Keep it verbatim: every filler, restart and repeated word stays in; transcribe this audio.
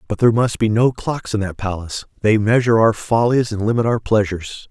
But there must be no clocks in that palace. They measure our follies and limit our pleasures.